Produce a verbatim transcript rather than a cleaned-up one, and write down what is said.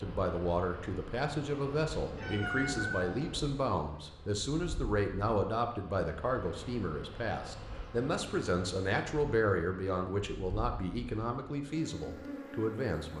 by the water to the passage of a vessel increases by leaps and bounds as soon as the rate now adopted by the cargo steamer is passed, and thus presents a natural barrier beyond which it will not be economically feasible to advance